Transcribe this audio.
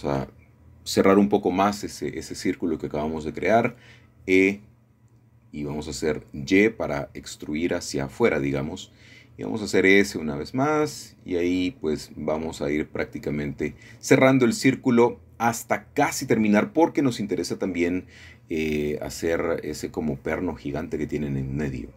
a cerrar un poco más ese círculo que acabamos de crear. E, y vamos a hacer Y para extruir hacia afuera, digamos. Y vamos a hacer S una vez más. Y ahí pues vamos a ir prácticamente cerrando el círculo hasta casi terminar, porque nos interesa también hacer ese como perno gigante que tienen en medio.